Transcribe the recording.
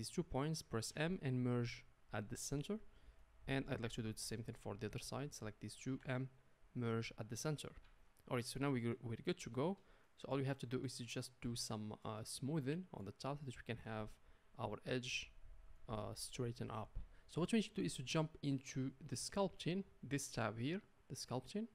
these 2 points, press M and merge at the center. And I'd like to do the same thing for the other side. Select these 2, M, merge at the center. Alright, so now we're good to go. So all you have to do is to just do some smoothing on the top so that we can have our edge straighten up. So what we need to do is to jump into the sculpting, this tab here, the sculpting,